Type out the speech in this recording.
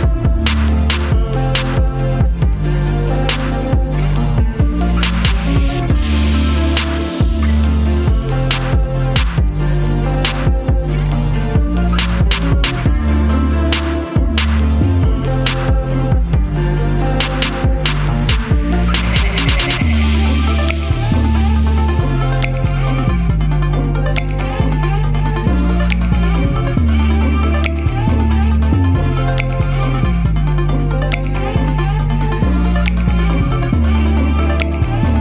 (no speech)